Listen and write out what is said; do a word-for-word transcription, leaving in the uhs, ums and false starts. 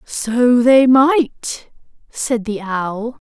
"So they might," said the Owl.